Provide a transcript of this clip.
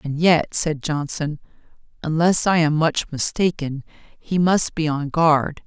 "And yet," said Johnson, "unless I am much mistaken, he must be on guard.